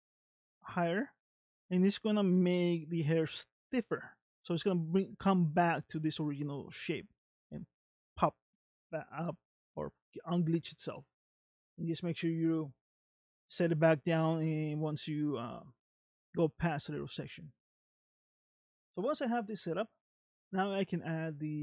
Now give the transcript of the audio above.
higher, and it's gonna make the hair stiffer. So it's gonna come back to this original shape and pop that up or unglitch itself. And just make sure you set it back down and once you go past a little section. So once I have this set up, now I can add the